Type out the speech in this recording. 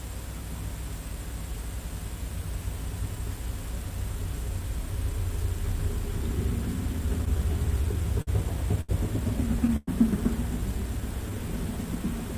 (no speech)